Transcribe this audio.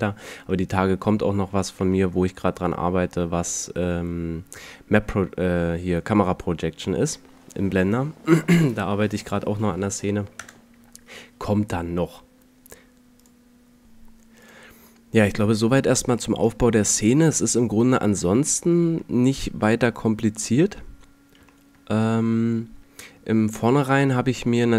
da. Aber die Tage kommt auch noch was von mir, wo ich gerade dran arbeite, was Kamera Projection ist im Blender. Da arbeite ich gerade auch noch an der Szene. Kommt dann noch. Ja, ich glaube, soweit erstmal zum Aufbau der Szene. Es ist im Grunde ansonsten nicht weiter kompliziert. Im Vornherein habe ich mir